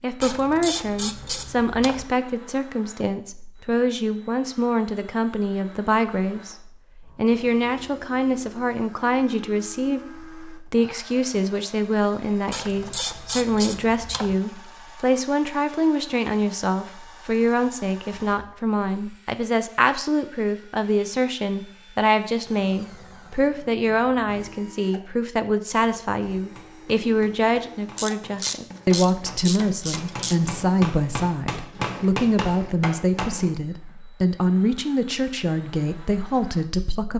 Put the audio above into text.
If before my return some unexpected circumstance throws you once more into the company of the Bygraves, and if your natural kindness of heart inclines you to receive the excuses which they will, in that case, certainly address to you, place one trifling restraint on yourself, for your own sake, if not for mine. I possess absolute proof of the assertion that I have just made, proof that your own eyes can see, proof that would satisfy you, if you were judge in a court of justice." They walked timorously and side by side, looking about them as they proceeded, and on reaching the churchyard gate they halted to pluck